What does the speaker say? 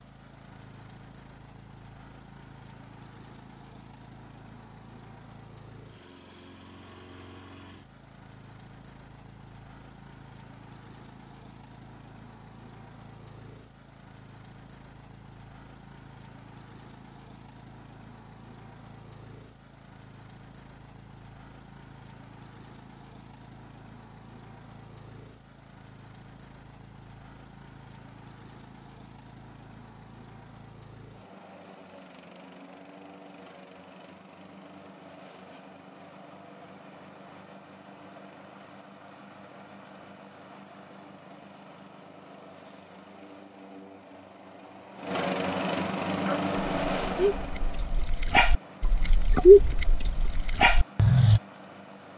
(no speech)